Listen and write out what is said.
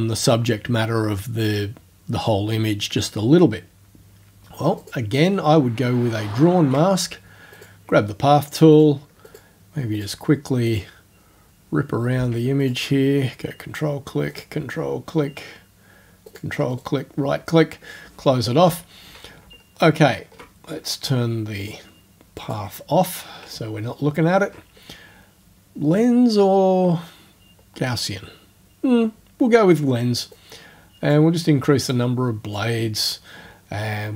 the subject matter of the whole image just a little bit. Well, again, I would go with a drawn mask, grab the path tool, maybe just quickly rip around the image here, go control click, control click, control click, right click, close it off. Okay, let's turn the path off so we're not looking at it. Lens or Gaussian? We'll go with lens, and we'll just increase the number of blades, and